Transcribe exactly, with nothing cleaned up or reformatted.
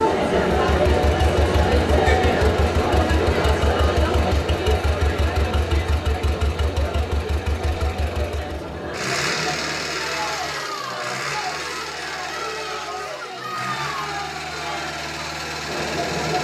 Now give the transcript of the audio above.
(no speech)